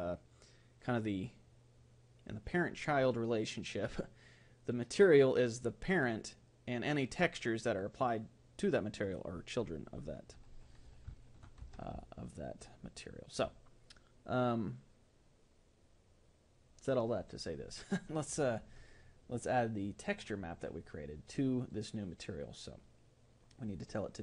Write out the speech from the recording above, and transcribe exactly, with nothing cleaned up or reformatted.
uh, kind of the in the parent-child relationship, the material is the parent, and any textures that are applied to that material are children of that uh, of that material. So, um, said all that to say this. let's uh, let's add the texture map that we created to this new material. So we need to tell it to